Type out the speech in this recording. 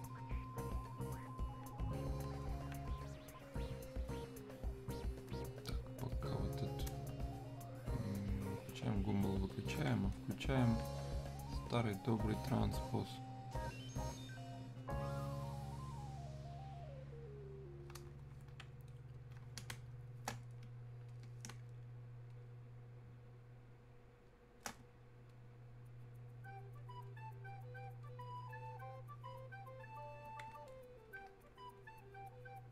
Пока вот это включаем гумбл, выключаем, и включаем старый добрый транспоз.